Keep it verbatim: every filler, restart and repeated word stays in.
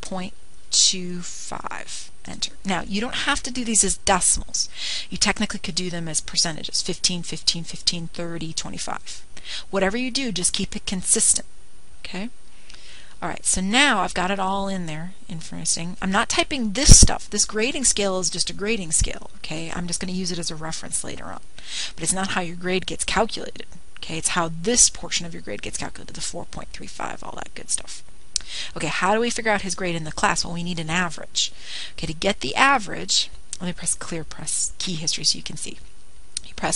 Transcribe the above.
point two five. Enter. Now, you don't have to do these as decimals. You technically could do them as percentages, fifteen, fifteen, fifteen, thirty, twenty-five. Whatever you do, just keep it consistent. Okay? Alright, so now I've got it all in there, interesting. I'm not typing this stuff. This grading scale is just a grading scale, okay? I'm just going to use it as a reference later on. But it's not how your grade gets calculated, okay? It's how this portion of your grade gets calculated, the four point three five, all that good stuff. Okay, how do we figure out his grade in the class? Well, we need an average. Okay, to get the average, let me press clear, press key history so you can see.